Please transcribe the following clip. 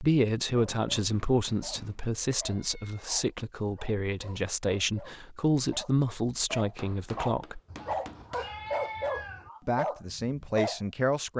Beard, who attaches importance to the persistence of a cyclical period in gestation, calls it the muffled striking of the clock. Back to the same place, and Carol scrambled